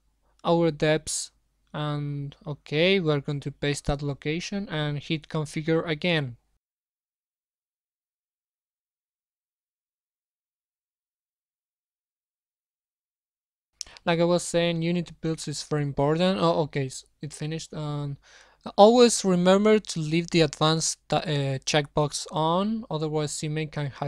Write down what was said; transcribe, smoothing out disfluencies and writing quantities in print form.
our depths, and okay, we're going to paste that location and hit configure again. Like I was saying, Unity builds is very important. Oh, okay, so it finished. Always remember to leave the advanced checkbox on, otherwise CMake can